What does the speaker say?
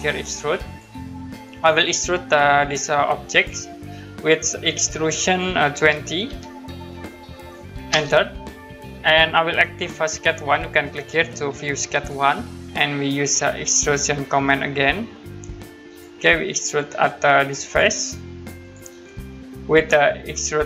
here extrude. I will extrude this object with extrusion 20. Enter. And I will active sketch 1. You can click here to view sketch 1, and we use extrusion command again. Okay, we extrude at this face with extrude